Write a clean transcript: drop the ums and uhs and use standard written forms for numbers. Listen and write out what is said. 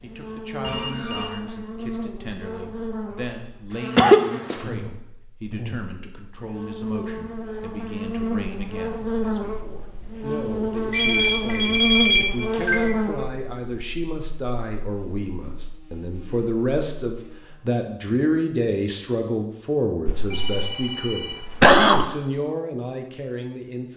He took the child in his arms and kissed it tenderly. Then, laying it in its cradle, he determined to control his emotion and began to reign again as before. "No," she exclaimed. "If we cannot fly, either she must die or we must." And then for the rest of that dreary day struggled forwards as best we could, the Señor and I carrying the infant